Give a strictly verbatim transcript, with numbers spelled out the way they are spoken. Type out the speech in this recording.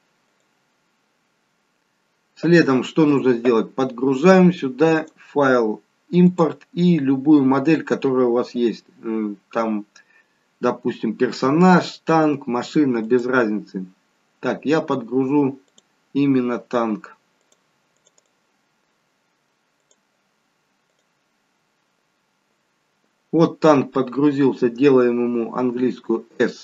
Следом, что нужно сделать? Подгружаем сюда файл импорт и любую модель, которая у вас есть. Там, допустим, персонаж, танк, машина, без разницы. Так, я подгружу именно танк. Вот танк подгрузился, делаем ему английскую S.